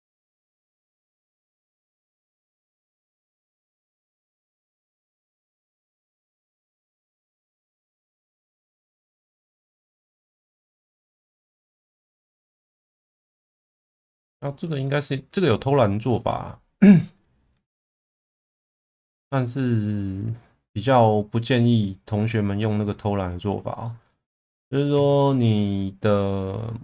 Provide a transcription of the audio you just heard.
啊，这个应该是这个有偷懒做法，但是比较不建议同学们用那个偷懒的做法。就是说，你的